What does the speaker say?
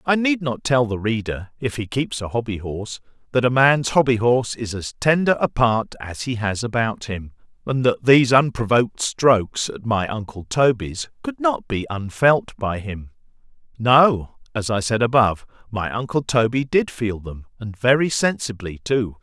I need not tell the reader, if he keeps a hobby horse, that a man's hobby horse is as tender a part as he has about him, and that these unprovoked strokes at my Uncle Toby's could not be unfelt by him. No, as I said above, my Uncle Toby did feel them, and very sensibly too,